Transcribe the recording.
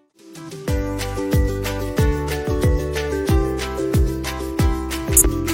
(no speech)